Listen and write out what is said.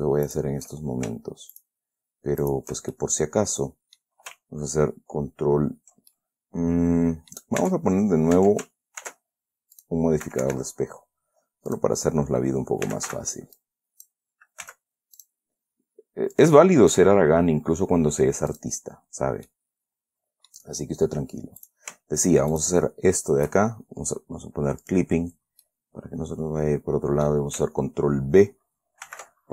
lo voy a hacer en estos momentos. Pero pues que por si acaso, vamos a hacer control. Vamos a poner de nuevo un modificador de espejo. Solo para hacernos la vida un poco más fácil. Es válido ser haragán incluso cuando se es artista, ¿sabe? Así que usted tranquilo. Decía, vamos a hacer esto de acá. Vamos a poner clipping para que no se nos vaya a ir por otro lado. Vamos a hacer control B